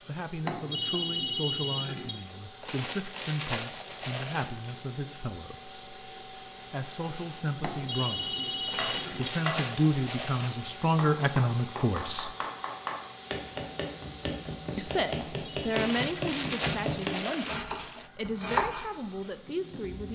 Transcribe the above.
The happiness of a truly socialized man consists in part in the happiness of his fellows. As social sympathy broadens, the sense of duty becomes a stronger economic force. You say there are many pages of statues in London. It is very probable that these three were the